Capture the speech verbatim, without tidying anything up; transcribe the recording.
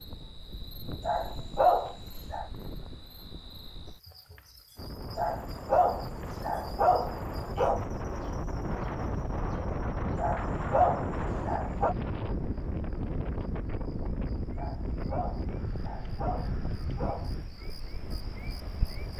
(no speech)